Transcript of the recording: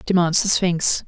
demands the Sphinx.